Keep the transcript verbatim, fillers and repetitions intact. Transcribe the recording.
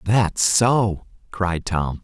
"That's so!" cried Tom.